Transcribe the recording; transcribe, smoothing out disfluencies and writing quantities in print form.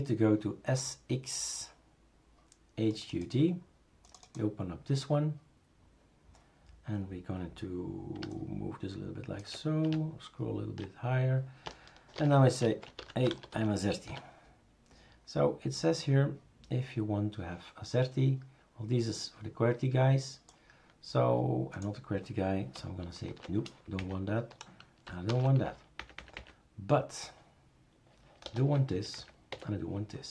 to go to SXHQT. We open up this one, and we're going to move this a little bit like so, scroll a little bit higher, and now I say, hey, I'm Azerty. So it says here, if you want to have Azerty, well, this is for the QWERTY guys. So I'm not a QWERTY guy, so I'm gonna say, nope, don't want that, I don't want that. But I do want this, and I do want this.